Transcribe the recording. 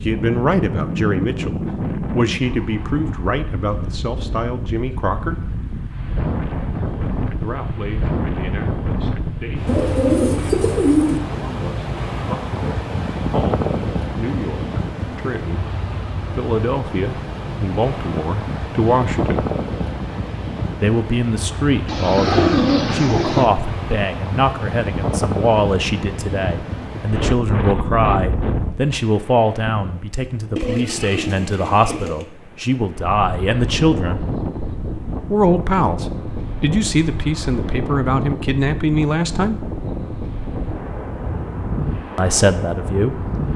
She had been right about Jerry Mitchell. Was she to be proved right about the self-styled Jimmy Crocker? The route lay through Indianapolis. New York, Trenton, Philadelphia, and Baltimore to Washington. They will be in the street, all of them. She will cough and bang and knock her head against some wall as she did today, and the children will cry. Then she will fall down, be taken to the police station and to the hospital. She will die, and the children. We're old pals. Did you see the piece in the paper about him kidnapping me last time? I said that of you.